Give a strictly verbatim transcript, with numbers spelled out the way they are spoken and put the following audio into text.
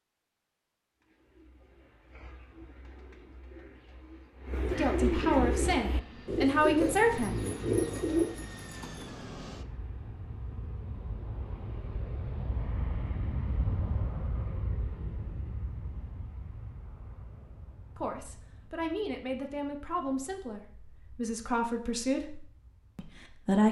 Guilt and power of sin, and how we can serve him. Of course, but I mean it made the family problem simpler, Missus Crawford pursued. That I